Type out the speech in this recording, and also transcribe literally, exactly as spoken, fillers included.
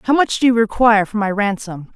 How much do you require for my ransom?